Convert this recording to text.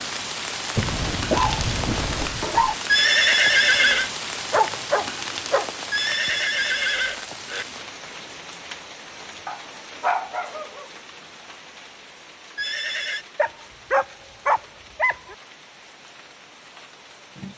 (no speech)